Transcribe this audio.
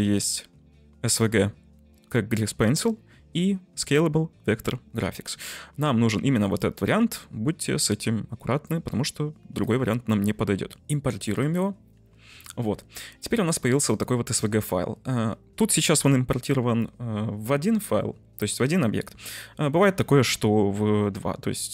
есть SVG как Grease Pencil и Scalable Vector Graphics. Нам нужен именно вот этот вариант. Будьте с этим аккуратны, потому что другой вариант нам не подойдет. Импортируем его. Вот. Теперь у нас появился вот такой вот SVG файл. Тут сейчас он импортирован в один файл, то есть в один объект. Бывает такое, что в два. То есть